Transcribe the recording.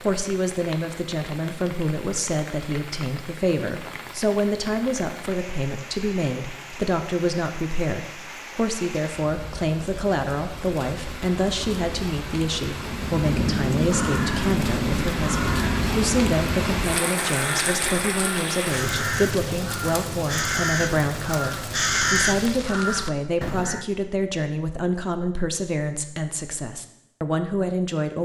Horsey was the name of the gentleman from whom it was said that he obtained the favor, so when the time was up for the payment to be made, the doctor was not prepared. Horsey, therefore, claimed the collateral, the wife, and thus she had to meet the issue, or make a timely escape to Canada with her husband. Lucinda, the companion of James, was 21 years of age, good-looking, well-formed, and of a brown color. Deciding to come this way, they prosecuted their journey with uncommon perseverance and success. One who had enjoyed